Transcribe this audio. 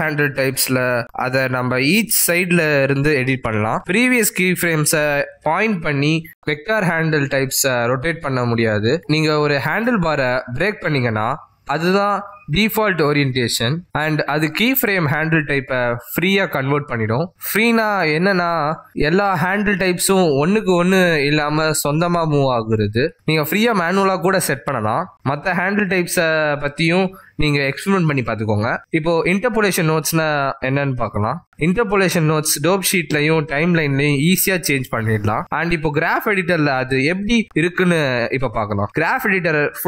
Handle டைப்ஸ்ல அதை நம்ம each சைட்ல இருந்து எடிட் பண்ணலாம். ப்ரீவியஸ் கீ ஃப்ரேம்ஸை பாயிண்ட் பண்ணி வெக்டார் ஹேண்டில் டைப்ஸை ரொட்டேட் பண்ண முடியாது. நீங்க ஒரு ஹேண்டில் பாரை பிரேக் பண்ணீங்கன்னா அதுதான் டிஃபால்ட் ஓரியன்டேஷன் அண்ட் அது கீ ஃப்ரேம் ஹேண்டில் டைப்பை ஃப்ரீயா கன்வெர்ட் பண்ணிடும். ஃப்ரீனா என்னன்னா எல்லா ஹேண்டில் டைப்ஸும் ஒன்னுக்கு ஒன்று இல்லாம சொந்தமா மூவ் ஆகுறது. நீங்க ஃப்ரீயா மேனுவலா கூட செட் பண்ணலாம். மற்ற ஹேண்டில் டைப்ஸை பத்தியும் நீங்க எக்ஸ்பெரிமெண்ட் பண்ணி பார்த்துக்கோங்க. இப்போ இன்டர்போலேஷன் நோட்ஸ்னா என்னன்னு பார்க்கலாம். இன்டர்போலேஷன் நோட்ஸ் டோப் ஷீட்லையும் டைம் லைன்லையும் ஈஸியா சேஞ்ச் பண்ணிடலாம். அண்ட் இப்போ கிராஃப் எடிட்டர்ல அது எப்படி இருக்குன்னு இப்ப பார்க்கலாம். Graph editor